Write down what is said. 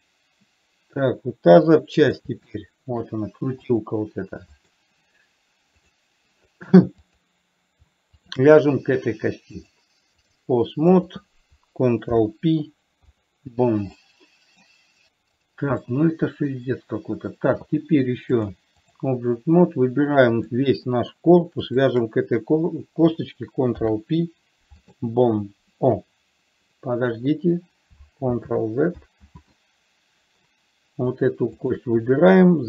Так, вот та запчасть теперь. Вот она, крутилка вот эта. Вяжем к этой кости. Osmod, Ctrl-P, бом. Так, ну это пиздец какой-то. Так, теперь еще Object Mode. Выбираем весь наш корпус. Вяжем к этой косточке Ctrl-P, бом. О, подождите. Ctrl-Z. Вот эту кость выбираем.